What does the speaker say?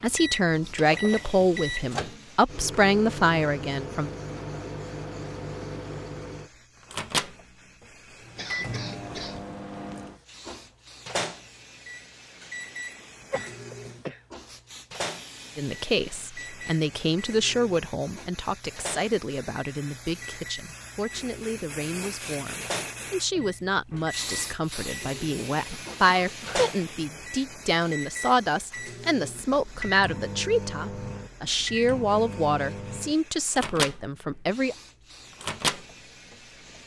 As he turned, dragging the pole with him, up sprang the fire again from in the case, and they came to the Sherwood home and talked excitedly about it in the big kitchen. Fortunately, the rain was warm, and she was not much discomforted by being wet. Fire couldn't be deep down in the sawdust, and the smoke come out of the treetop. A sheer wall of water seemed to separate them from every